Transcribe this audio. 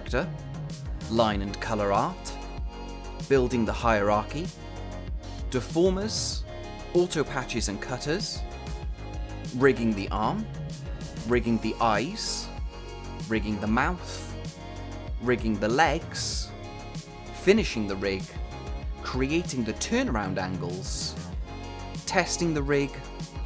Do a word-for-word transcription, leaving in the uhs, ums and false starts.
line and color art, building the hierarchy, deformers, auto patches and cutters, rigging the arm, rigging the eyes, rigging the mouth, rigging the legs, finishing the rig, creating the turnaround angles, testing the rig,